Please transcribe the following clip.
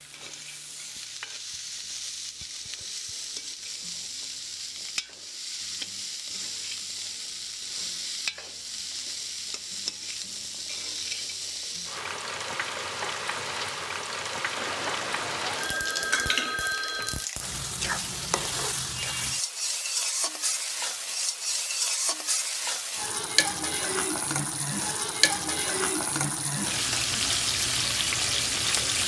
(no speech)